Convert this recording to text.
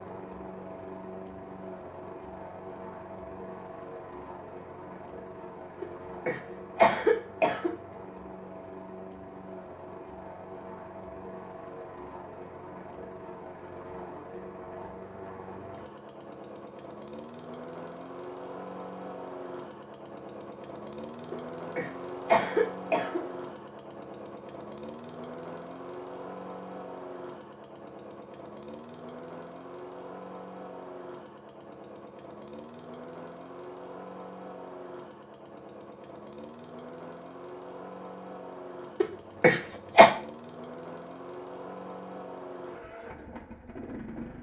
(no speech)